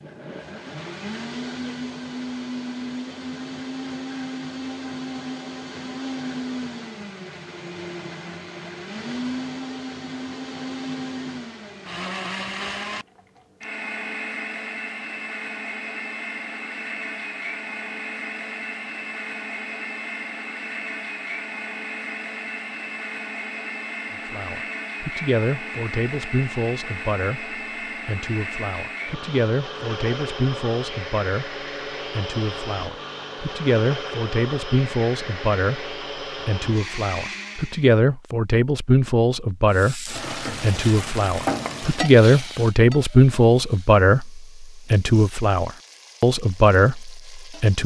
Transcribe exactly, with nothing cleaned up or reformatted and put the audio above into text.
Put together four tablespoonfuls of butter and two of flour. Put together four tablespoonfuls of butter and two of flour. Put together four tablespoonfuls of butter and two of flour. Put together four tablespoonfuls of butter and two of flour. Put together four tablespoonfuls of butter and two of flour. Of butter and two